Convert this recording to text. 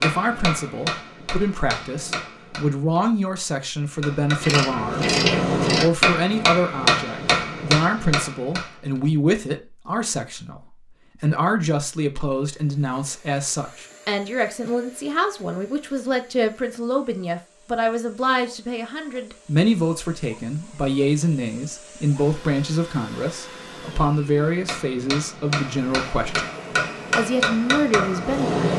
If our principle, put in practice, would wrong your section for the benefit of R, or for any other object, then our principle, and we with it, are sectional, and are justly opposed and denounced as such. And your Excellency has one, which was led to Prince Lobaniev, but I was obliged to pay 100. Many votes were taken, by yeas and nays, in both branches of Congress, upon the various phases of the general question. As yet murdered his benefactor.